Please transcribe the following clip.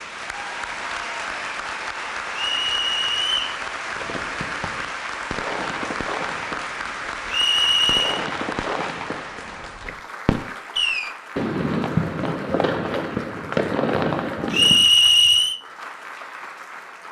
(no speech)